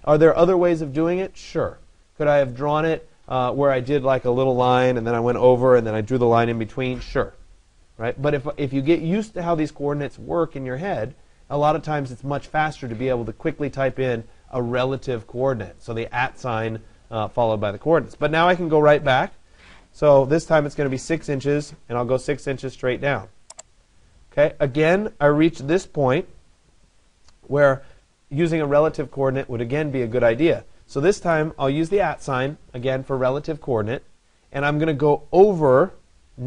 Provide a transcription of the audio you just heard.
Are there other ways of doing it? Sure. Could I have drawn it where I did like a little line and then I went over and then I drew the line in between? Sure. Right? But if you get used to how these coordinates work in your head, a lot of times it's much faster to be able to quickly type in a relative coordinate. So the @ sign followed by the coordinates. But now I can go right back. So this time it's going to be 6 inches, and I'll go 6 inches straight down. Okay. Again, I reached this point where using a relative coordinate would again be a good idea. So this time I'll use the @ sign again for relative coordinate, and I'm going to go over